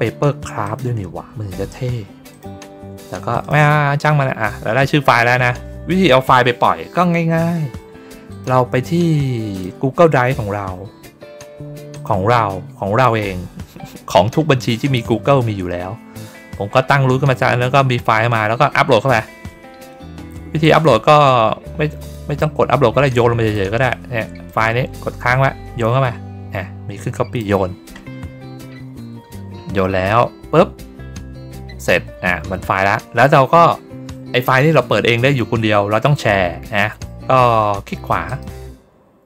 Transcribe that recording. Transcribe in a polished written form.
paper craft ด้วยนี่หว่ามันจะเท่แล้วก็จ้างมันเราได้ชื่อไฟล์แล้วนะวิธีเอาไฟล์ไปปล่อยก็ง่ายๆเราไปที่ Google Drive ของเราเองของทุกบัญชีที่มี Google มีอยู่แล้วผมก็ตั้งรูทขึ้นมาจากแล้วก็มีไฟล์มาแล้วก็อัปโหลดเข้าไปวิธีอัปโหลดก็ไม่ต้องกดอัปโหลดก็ได้โยนลงไปเฉยๆก็ได้เนี่ยไฟล์นี้กดค้างไว้โยนเข้าไปมีขึ้น copy โยนแล้วปุ๊บเสร็จมันไฟล์แล้วเราก็ไอไฟล์ที่เราเปิดเองได้อยู่คนเดียวเราต้องแชร์ก็คลิกขวา